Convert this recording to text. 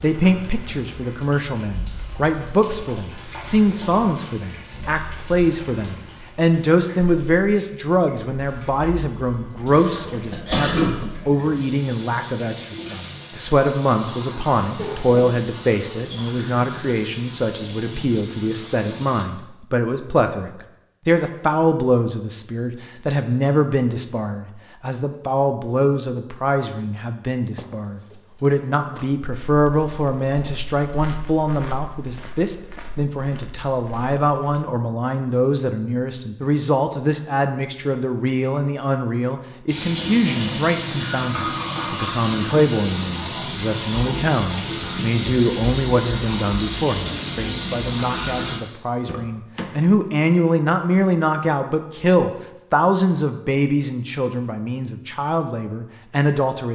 They paint pictures for the commercial men, write books for them, sing songs for them, act plays for them, and dose them with various drugs when their bodies have grown gross or distempered from overeating and lack of exercise. The sweat of months was upon it, toil had defaced it, and it was not a creation such as would appeal to the aesthetic mind, but it was plethoric. They are the foul blows of the spirit that have never been disbarred, as the foul blows of the prize ring have been disbarred. Would it not be preferable for a man to strike one full on the mouth with his fist than for him to tell a lie about one or malign those that are nearest him? The result of this admixture of the real and the unreal is confusion thrice confounded. But the common clairvoyant man, possessing only talent, may do only what has been done before him, raised by the knockouts of the prize ring, and who annually not merely knock out but kill thousands of babies and children by means of child labor and adulteration.